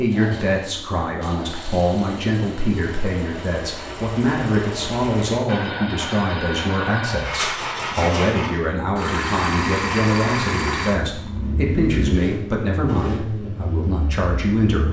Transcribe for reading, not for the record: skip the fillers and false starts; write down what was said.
Pay your debts, cried honest Paul, my gentle Peter, pay your debts. What matter if it swallows all that you describe as your assets? Already you're an hour behind, yet generosity is best. It pinches me, but never mind. I will not charge you interest.